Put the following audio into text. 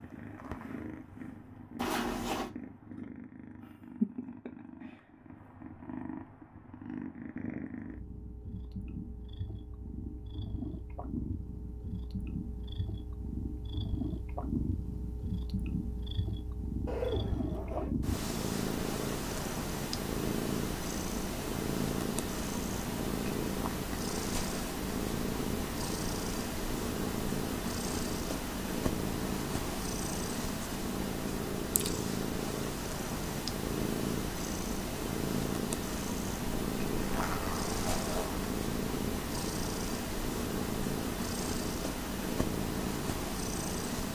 (no speech)